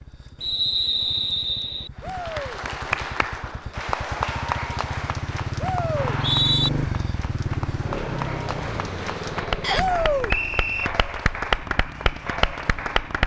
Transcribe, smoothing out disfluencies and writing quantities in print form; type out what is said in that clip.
(no speech)